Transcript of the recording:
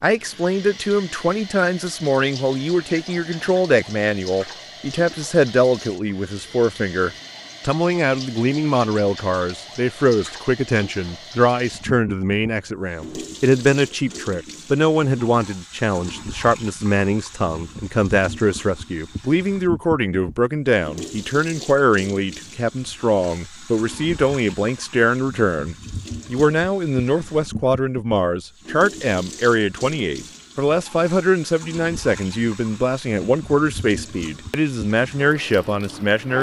I explained it to him 20 times this morning while you were taking your control deck manual. He tapped his head delicately with his forefinger. Tumbling out of the gleaming monorail cars, they froze to quick attention, their eyes turned to the main exit ramp. It had been a cheap trick, but no one had wanted to challenge the sharpness of Manning's tongue and come to Astero's rescue. Believing the recording to have broken down, he turned inquiringly to Captain Strong, but received only a blank stare in return. You are now in the northwest quadrant of Mars, Chart M, Area 28. For the last 579 seconds, you have been blasting at 1/4 space speed. It is an imaginary ship on its imaginary